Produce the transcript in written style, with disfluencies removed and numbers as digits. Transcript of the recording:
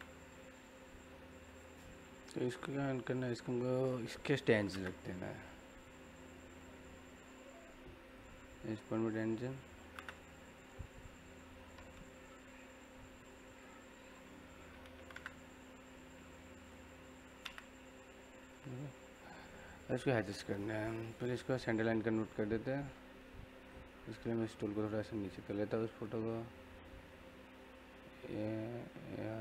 तो इसको क्या करना है, इसके स्टैंड रख देना है, इस पर में टेंशन इसको एडजस्ट करना है। पहले इसको सेंटर लाइन कन्वर्ट कर देते हैं। इसके लिए मैं इस टूल को थोड़ा सा नीचे कर लेता हूँ, उस फोटो को